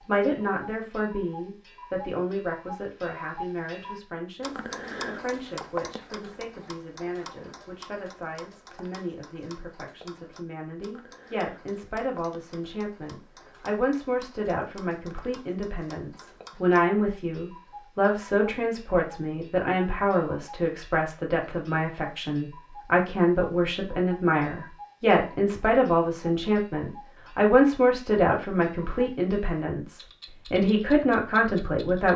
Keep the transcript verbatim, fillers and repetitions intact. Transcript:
Might it not therefore be that the only requisite for a happy marriage was friendship, a friendship which, for the sake of these advantages, would shut its eyes to many of the imperfections of humanity? Yet, in spite of all this enchantment, I once more stood out from my complete independence. When I am with you, love so transports me that I am powerless to express the depth of my affection. I can but worship and admire. Yet, in spite of all this enchantment, I once more stood out from my complete independence. And he could not contemplate without